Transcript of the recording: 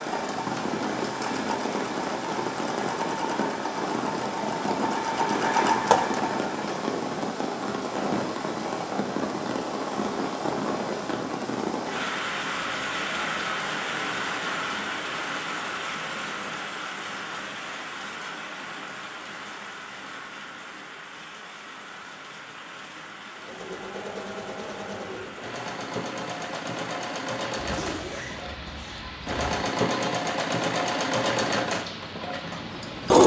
(no speech)